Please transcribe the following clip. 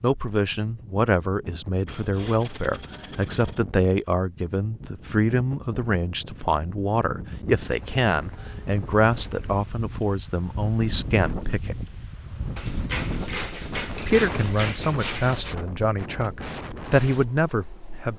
No provision whatever is made for their welfare, except that they are given the freedom of the range to find water, if they can, and grass that often affords them only scant picking. Peter can run so much faster than Johnny Chuck that he would never have